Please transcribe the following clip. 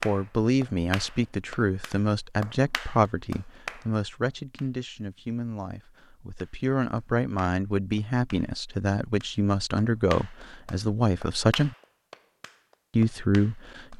For, believe me, I speak the truth, the most abject poverty, the most wretched condition of human life, with a pure and upright mind, would be happiness to that which you must undergo as the wife of such a you through